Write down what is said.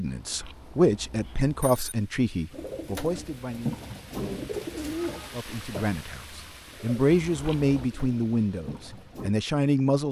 which at Pencroft's entreaty were hoisted by Nemo up into Granite House. Embrasures were made between the windows, and the shining muzzles